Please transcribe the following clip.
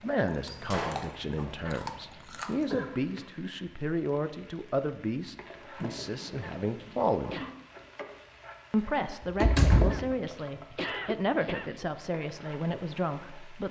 Man is contradiction in terms. He is a beast whose superiority to other beasts consists in having fallen. Impressed the rectangle seriously. It never took itself seriously when it was drunk, but